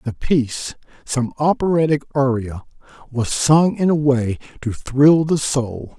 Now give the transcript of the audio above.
The piece, some operatic aria, was sung in a way to thrill the soul.